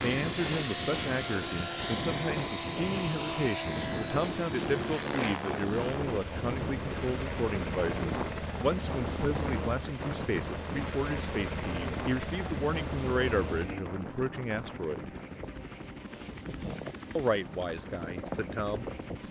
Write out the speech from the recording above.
They answered him with such accuracy, and sometimes with seeming hesitation, that Tom found it difficult to believe that they were only electronically controlled recording devices. Once, when supposedly blasting through space at 3/4 space speed, he received a warning from the radar bridge of an approaching asteroid. "All right, wise guy," said Tom.